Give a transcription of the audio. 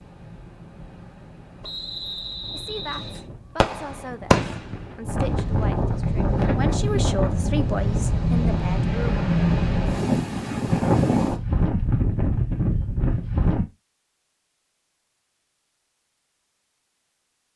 You see that? But also this. And stitched away, it is true. When she was sure the three boys in the bed were